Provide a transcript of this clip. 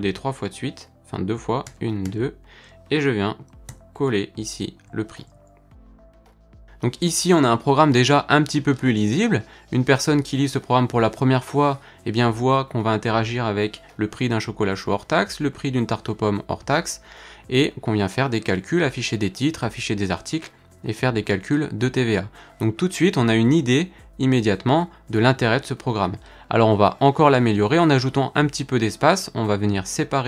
des 3 fois de suite, enfin 2 fois, 1, 2, et je viens coller ici le prix. Donc ici on a un programme déjà un petit peu plus lisible. Une personne qui lit ce programme pour la première fois, eh bien voit qu'on va interagir avec le prix d'un chocolat chaud hors taxe, le prix d'une tarte aux pommes hors taxe, et qu'on vient faire des calculs, afficher des titres, afficher des articles, et faire des calculs de TVA. Donc tout de suite on a une idée immédiatement de l'intérêt de ce programme. Alors on va encore l'améliorer en ajoutant un petit peu d'espace, on va venir séparer